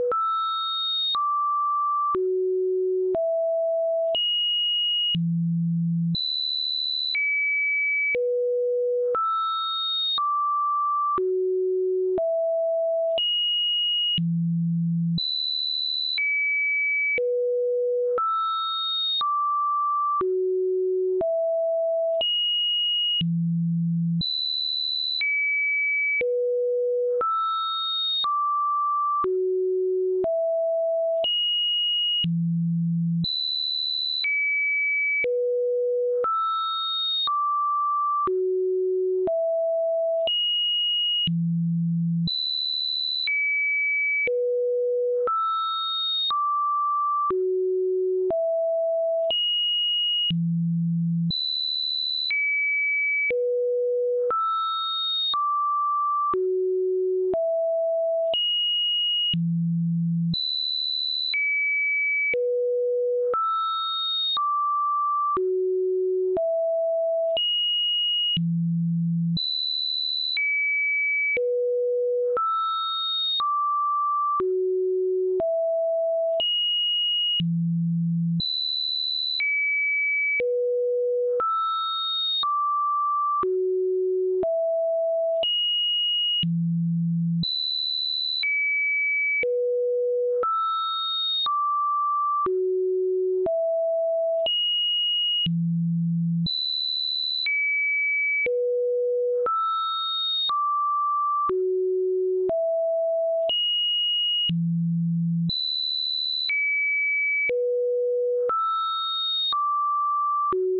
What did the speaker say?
(no speech)